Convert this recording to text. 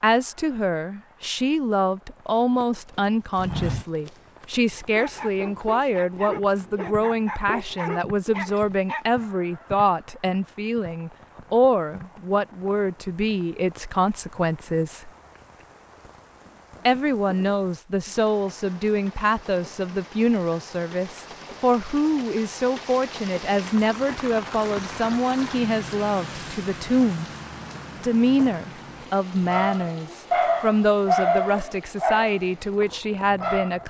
As to her, she loved almost unconsciously. She scarcely inquired what was the growing passion that was absorbing every thought and feeling, or what were to be its consequences. Everyone knows the soul-subduing pathos of the funeral service, for who is so fortunate as never to have followed someone he has loved to the tomb? Demeanor of manners, from those of the rustic society to which she had been accustomed